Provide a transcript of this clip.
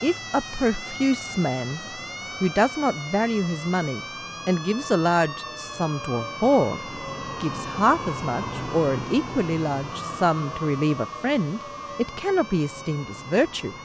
If a profuse man who does not value his money and gives a large sum to a whore gives half as much or an equally large sum to relieve a friend, it cannot be esteemed as virtue.